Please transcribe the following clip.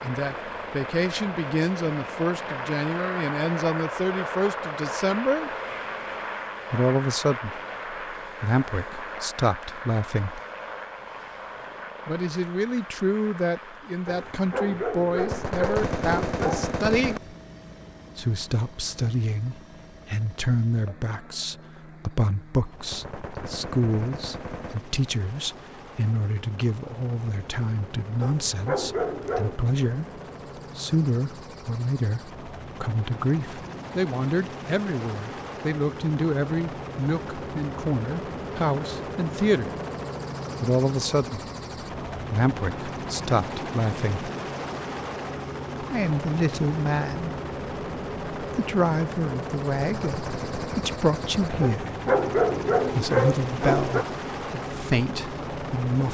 And that vacation begins on the 1st of January and ends on the 31st of December? But all of a sudden, Lampwick stopped laughing. But is it really true that in that country boys never have to study? To stop studying and turn their backs upon books, schools, and teachers in order to give all their time to nonsense and pleasure, sooner or later come to grief. They wandered everywhere. They looked into every nook and corner, house and theater. But all of a sudden, Lampwick stopped laughing. I am the little man, the driver of the wagon which brought you here. His little bell, faint and muffled,